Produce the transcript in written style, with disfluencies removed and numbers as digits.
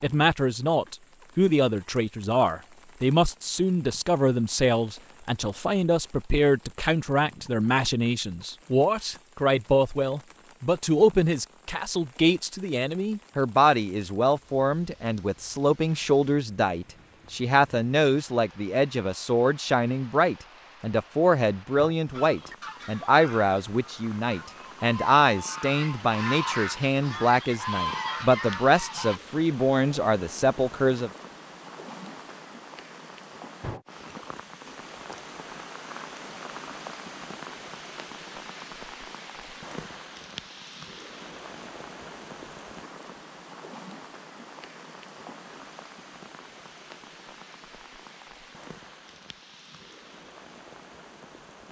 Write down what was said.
It matters not who the other traitors are. They must soon discover themselves, and shall find us prepared to counteract their machinations." "What!" cried Bothwell, "but to open his castle gates to the enemy?" "Her body is well formed, and with sloping shoulders dight. She hath a nose like the edge of a sword shining bright, and a forehead brilliant white, and eyebrows which unite, and eyes stained by nature's hand black as night. But the breasts of free-borns are the sepulchres of